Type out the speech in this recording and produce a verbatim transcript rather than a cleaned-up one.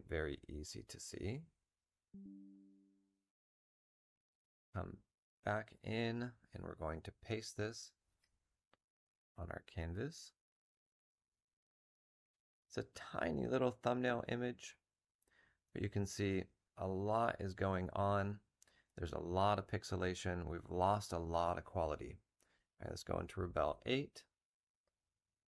very easy to see. Come back in and we're going to paste this on our canvas. It's a tiny little thumbnail image, but you can see a lot is going on. There's a lot of pixelation. We've lost a lot of quality. All right, let's go into Rebelle eight.